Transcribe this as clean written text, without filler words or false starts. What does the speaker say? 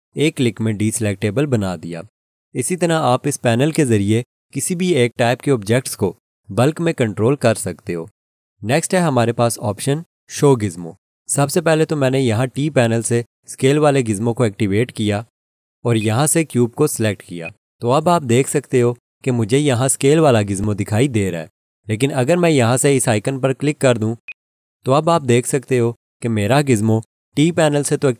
एक क्लिक में डीसिलेक्टेबल बना दिया। इसी तरह आप इस पैनल के ज़रिए किसी भी एक टाइप के ऑब्जेक्ट्स को बल्क में कंट्रोल कर सकते हो। नेक्स्ट है हमारे पास ऑप्शन शो गिज़्मो। सबसे पहले तो मैंने यहाँ टी पैनल से स्केल वाले गिज़्मो को एक्टिवेट किया और यहाँ से क्यूब को सिलेक्ट किया। तो अब आप देख सकते हो कि मुझे यहाँ स्केल वाला गिज़्मो दिखाई दे रहा है, लेकिन अगर मैं यहाँ से इस आइकन पर क्लिक कर दूँ तो अब आप देख सकते हो कि मेरा गिज़्मो टी पैनल से तो